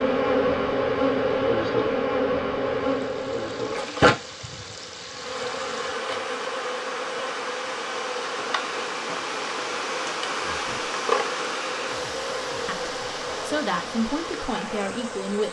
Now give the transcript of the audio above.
So that from point to point they are equal in width.